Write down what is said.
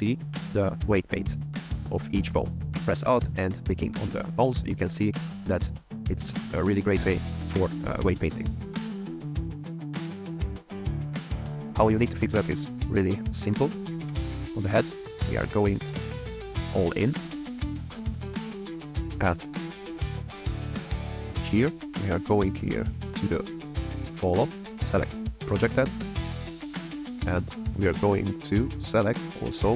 see the weight weight of each ball. Press Alt and clicking on the balls, you can see that it's a really great way for weight painting. How you need to fix that is really simple. On the head, we are going all in, and here we are going here to the fall off, select project head, and we are going to select also